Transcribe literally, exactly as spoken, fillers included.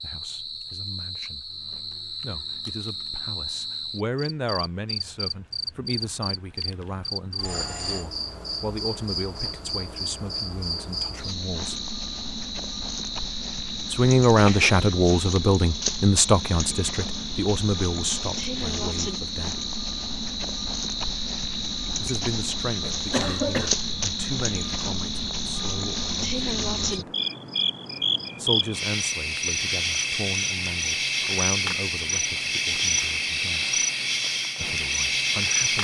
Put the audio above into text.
The house is a mansion. No, it is a palace, wherein there are many servants. From either side we could hear the rattle and roar of war, while the automobile picked its way through smoking rooms and tottering walls. Swinging around the shattered walls of a building in the Stockyards district, the automobile was stopped by a wave of dead. This has been the strength of the enemy, and too many of the comrades have been slow. Soldiers and slaves lay together, torn and mangled, around and over the wreckage of the automobile and guns. To the right, unhappily